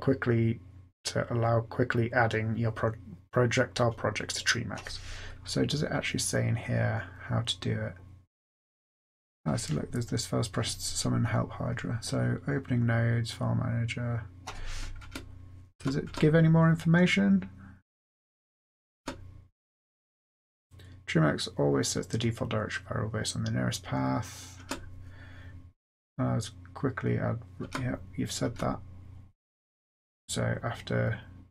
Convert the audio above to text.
allow quickly adding your projectile projects to TreeMax. So does it actually say in here how to do it? Oh, so look, there's this first press to summon help Hydra. So opening nodes, file manager. Does it give any more information? TreeMax always sets the default direction variable based on the nearest path. Let's quickly add, yeah, you've said that. So after